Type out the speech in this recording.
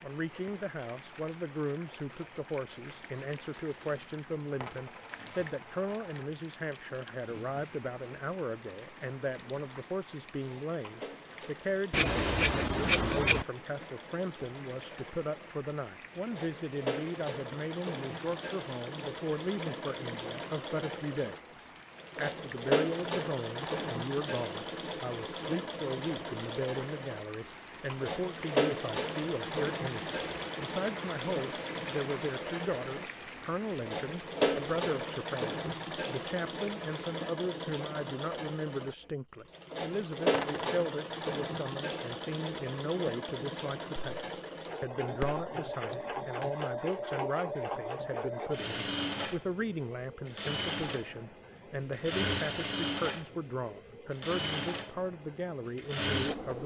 On reaching the house, one of the grooms who took the horses, in answer to a question from Linton, said that Colonel and Mrs. Hampshire had arrived about an hour ago, and that one of the horses being lame, the carriage over from Castle Frampton was to put up for the night. One visit, indeed, I had made in the New Yorkshire home before leaving for India, of but a few days. After the burial of the bones, and you were gone, I will sleep for a week in the bed in the gallery, and report to you if I see or hear anything. Besides my host, there were their 2 daughters, Colonel Linton, a brother of Sir Francis, the chaplain, and some others whom I do not remember distinctly. Elizabeth, the eldest, was summoned, and seemed in no way to dislike the task, had been drawn at the sight, and all my books and writing things had been put in, with a reading lamp in the central position, and the heavy tapestry curtains were drawn, converting this part of the gallery into a